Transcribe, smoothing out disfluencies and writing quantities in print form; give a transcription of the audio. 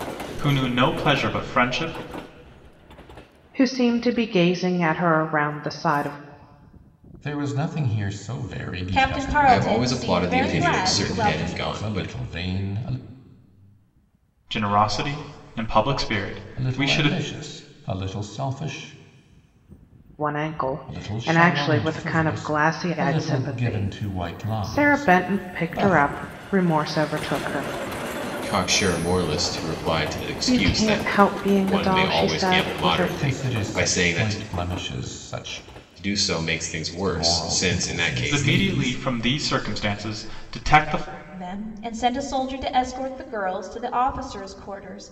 who knew no pleasure but friendship, who seemed to be gazing at her around the side of... There was nothing here so very Captain Carlton, I have always applauded the opinion of certain dead and gone, but generosity and public spirit, we should have... A little selfish. One ankle, and actually with a kind of glassy-eyed sympathy. Sarah Benton picked her up. Remorse overtook her. Cocksure moralist who replied to the excuse that one may always gamble moderately by saying that to do so makes things worse, since in that case... Immediately from these circumstances, detect the... and sent a soldier to escort the girls to the officers' quarters.